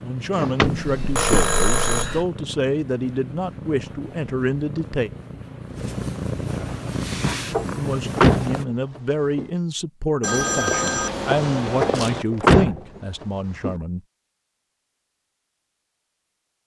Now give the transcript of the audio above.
When Sharman shrugged his shoulders, as though to say that he did not wish to enter into detail, he was treating him in a very insupportable fashion. "And what might you think?" asked Moncharmin.